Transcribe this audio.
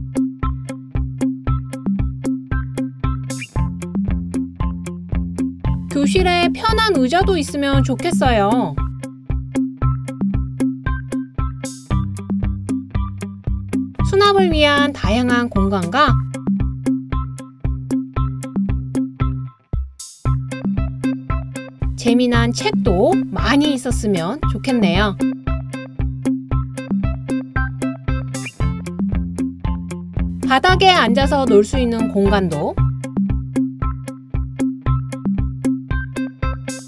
교실에 편한 의자도 있으면 좋겠어요. 수납을 위한 다양한 공간과 재미난 책도 많이 있었으면 좋겠네요. 바닥에 앉아서 놀 수 있는 공간도